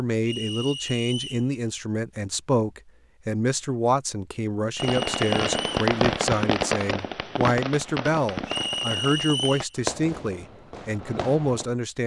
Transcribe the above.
made a little change in the instrument and spoke, and Mr. Watson came rushing upstairs, greatly excited, saying, "Why, Mr. Bell, I heard your voice distinctly, and could almost understand